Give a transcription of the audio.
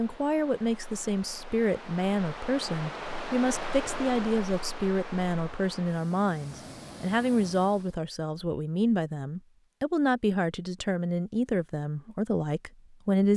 To inquire what makes the same spirit, man, or person, we must fix the ideas of spirit, man, or person in our minds, and having resolved with ourselves what we mean by them, it will not be hard to determine in either of them, or the like, when it is